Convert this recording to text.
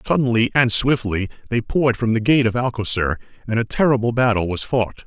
Suddenly and swiftly they poured from the gate of Alcocer, and a terrible battle was fought.